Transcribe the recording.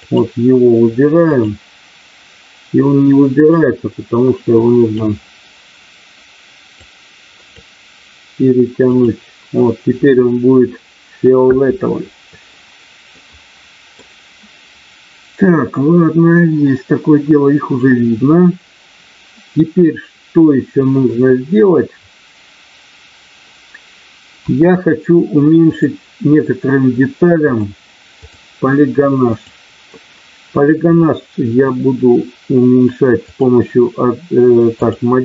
Вот его выбираем. И он не выбирается, потому что его нужно перетянуть. Вот теперь он будет фиолетовый. Так, ладно, есть такое дело, их уже видно. Теперь что еще нужно сделать? Я хочу уменьшить некоторым деталям полигонаж. Полигонаж я буду уменьшать с помощью